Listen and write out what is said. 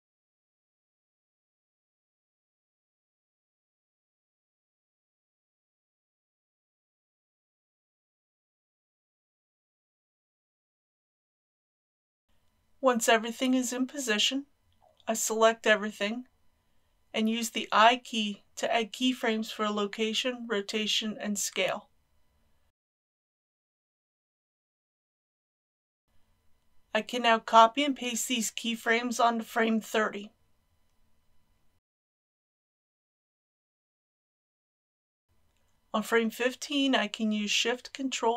Once everything is in position, I select everything and use the I key to add keyframes for location, rotation, and scale. I can now copy and paste these keyframes onto frame 30. On frame 15, I can use Shift, Control,